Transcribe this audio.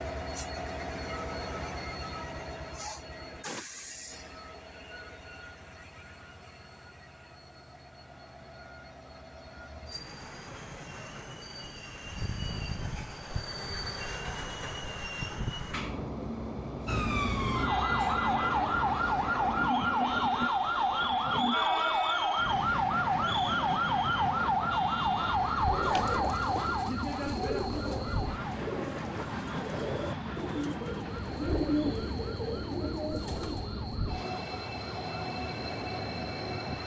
(no speech)